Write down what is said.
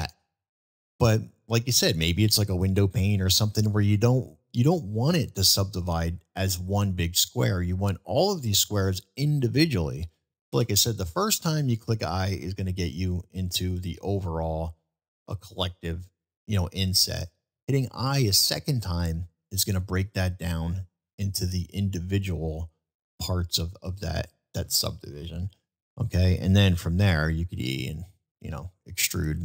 But like you said, maybe it's like a window pane or something where you don't want it to subdivide as one big square. You want all of these squares individually. Like I said, the first time you click I is going to get you into the overall collective, inset. Hitting I a second time is going to break that down into the individual parts of that subdivision. Okay. And then from there you could extrude